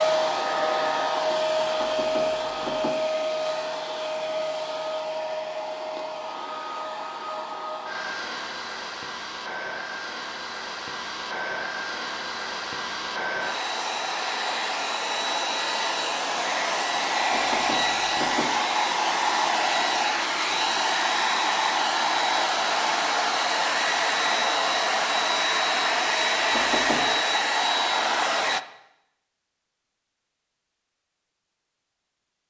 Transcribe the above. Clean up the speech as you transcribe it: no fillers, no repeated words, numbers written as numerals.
(no speech)